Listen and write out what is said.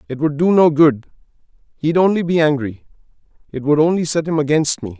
It would do no good. He'd only be angry. It would only set him against me.